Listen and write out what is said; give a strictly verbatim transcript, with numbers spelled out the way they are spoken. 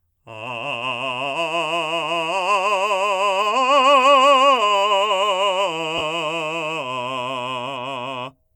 (no speech)